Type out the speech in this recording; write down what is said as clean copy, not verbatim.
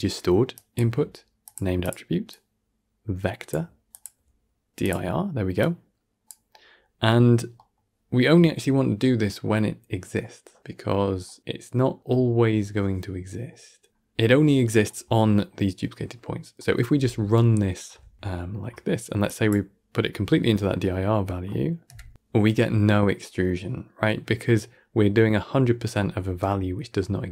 just stored input named attribute vector dir. There we go. And we only actually want to do this when it exists, because it's not always going to exist. It only exists on these duplicated points. So if we just run this like this, and let's say we put it completely into that dir value, we get no extrusion, right? Because we're doing 100% of a value which does not exist.